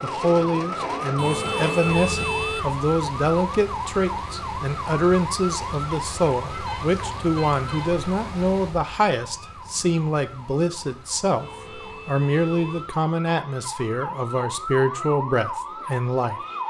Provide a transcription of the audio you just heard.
the holiest and most evanescent of those delicate traits and utterances of the soul, which to one who does not know the highest seem like bliss itself, are merely the common atmosphere of our spiritual breath and life.